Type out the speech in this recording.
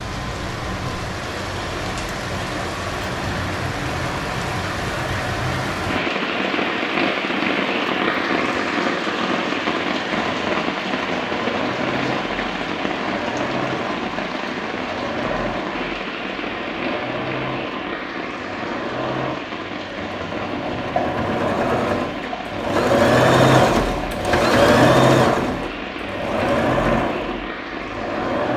(no speech)